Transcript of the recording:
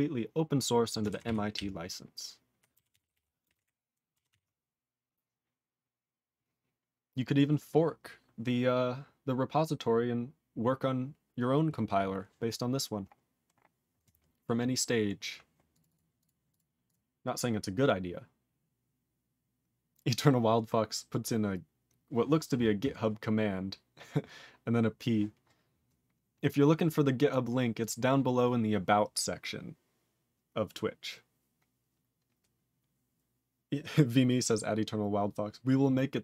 completely open source under the MIT license. You could even fork the repository and work on your own compiler based on this one from any stage. Not saying it's a good idea. Eternal Wild Fox puts in what looks to be a GitHub command and then a P. If you're looking for the GitHub link, it's down below in the About section of Twitch. Vme says, add Eternal Wild Fox. We will make it